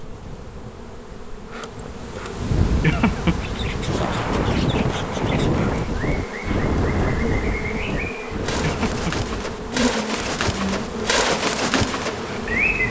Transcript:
(no speech)